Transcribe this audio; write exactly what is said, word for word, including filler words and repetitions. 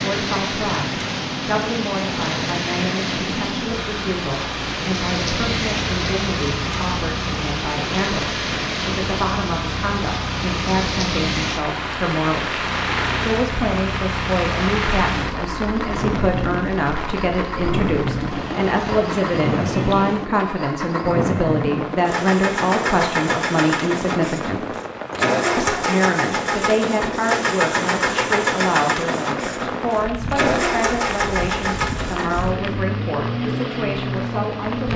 forty-five flat, doubly mortified by Naomi's contemptuous refusal and by the personal indignity offered to him by Ambrose, was at the bottom of his conduct in absenting himself from Morley. Phil was planning to exploit a new patent as soon as he could earn enough to get it introduced, and Ethel exhibited a sublime confidence in the boy's ability that rendered all question of money insignificant. Merriment, but they had hard work not to shriek aloud their loves. For, in spite of the tragic revelations tomorrow would bring forth, the situation was so unbelievable